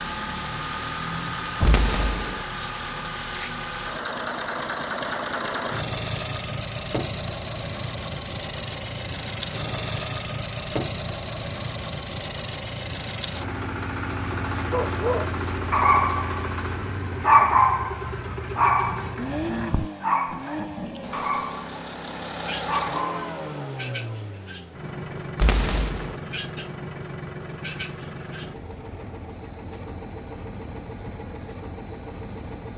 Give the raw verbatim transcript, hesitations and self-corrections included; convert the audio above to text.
(no speech)